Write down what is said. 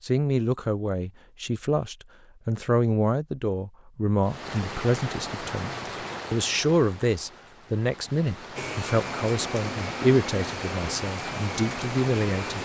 Seeing me look her way, she flushed, and throwing wide the door, remarked in the pleasantest of tones. I was sure of this the next minute, and felt correspondingly irritated with myself, and deeply humiliated.